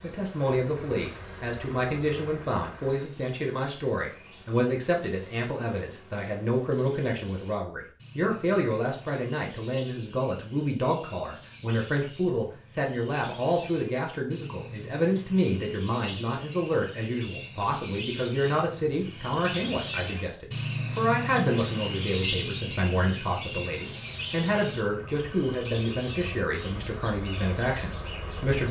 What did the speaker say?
The testimony of the police as to my condition when found fully substantiated my story and was accepted as ample evidence that I had no criminal connection with robbery. Your failure last Friday night to land Mrs. Gullett's ruby dog collar when her French poodle sat in your lap all through the Gaster musical is evidence to me that your mind's not as alert as usual. Possibly because we are not a city, town, or hamlet, I suggested. For I had been looking over the daily paper since my morning's talk with the lady, and had observed just who had been the beneficiaries of Mr. Carnegie's benefactions. Mr.